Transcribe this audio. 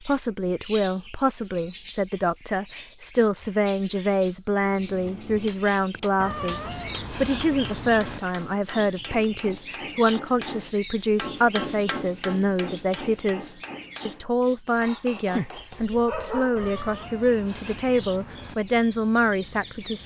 "Possibly it will, possibly," said the doctor, still surveying Gervais blandly through his round glasses. "But it isn't the first time I have heard of painters who unconsciously produce other faces than those of their sitters." His tall, fine figure, and walked slowly across the room to the table where Denzil Murray sat with his